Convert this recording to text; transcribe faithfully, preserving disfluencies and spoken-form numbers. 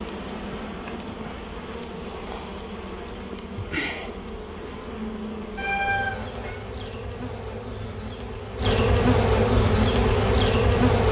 (no speech)